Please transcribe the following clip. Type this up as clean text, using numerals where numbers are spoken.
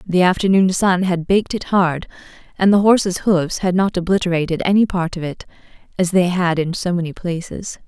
The afternoon sun had baked it hard, and the horses' hoofs had not obliterated any part of it, as they had in so many places.